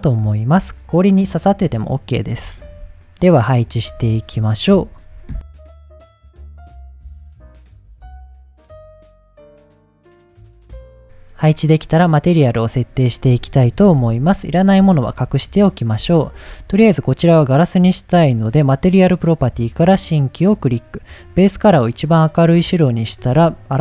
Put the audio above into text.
と思います。氷に刺さってても OK です。では配置していきましょう。配置できたらマテリアルを設定していきたいと思います。いらないものは隠しておきましょう。とりあえずこちらはガラスにしたいので、マテリアルプロパティから新規をクリック。ベースカラーを一番明るい白にしたら、